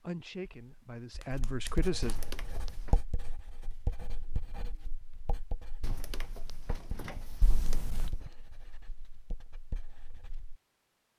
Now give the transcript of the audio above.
Unshaken by this adverse criticism,